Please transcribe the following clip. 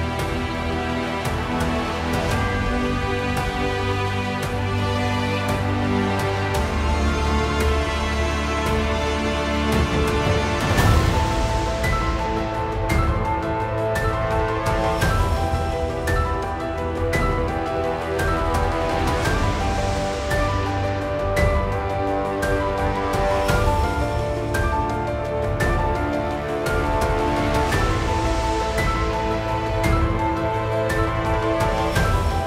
(no speech)